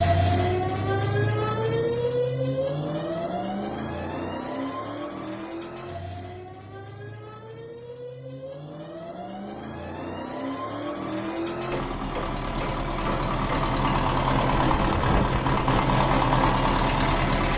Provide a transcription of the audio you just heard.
(no speech)